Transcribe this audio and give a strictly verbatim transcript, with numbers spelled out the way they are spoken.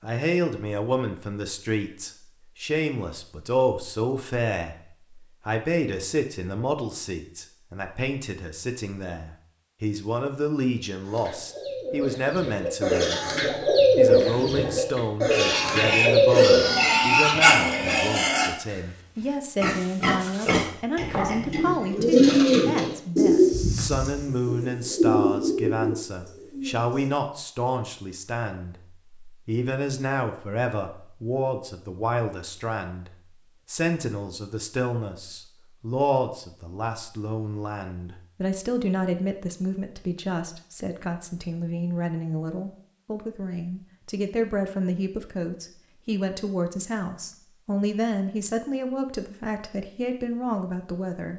I hailed me a woman from the street, Shameless, but oh so fair ; I bade her sit in the model seat, And I painted her sitting there. He's one of the legion lost, He was never meant to live, He's a rolling stone just bred in the bone, He's a man who won't fit in. Yes, said Dan, drying up, and I'm cousin to Polly too, that's best. Sun and moon and stars give answer, shall we not staunchly stand, Even as now for ever, wards of the wilder strand, Sentinels of the stillness, lords of the last lone land? But I still do not admit this movement to be just, said Constantine Levine, reddening a little. Cold with rain, to get their bread from the heap of coats, he went towards his house. Only then he suddenly awoke to the fact that he had been wrong about the weather.